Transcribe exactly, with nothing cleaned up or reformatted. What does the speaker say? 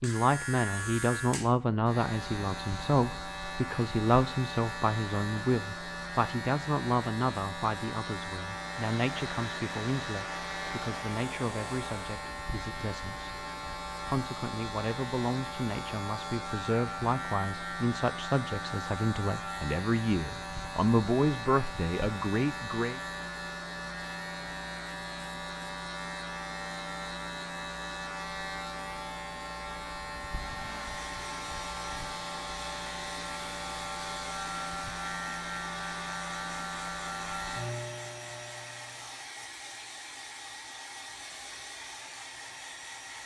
In like manner he does not love another as he loves himself, because he loves himself by his own will, but he does not love another by the other's will. Now nature comes before intellect, because the nature of every subject is its essence. Consequently, whatever belongs to nature must be preserved likewise in such subjects as have intellect. And every year, on the boy's birthday, a great, great